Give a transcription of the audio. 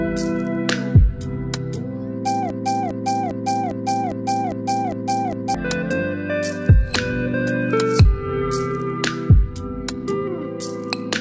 (no speech)